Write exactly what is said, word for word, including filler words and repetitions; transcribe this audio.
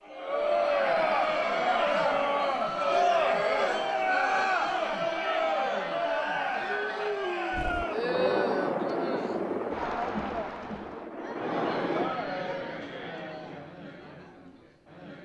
(no speech)